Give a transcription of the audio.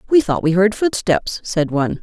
"We thought we heard footsteps," said one.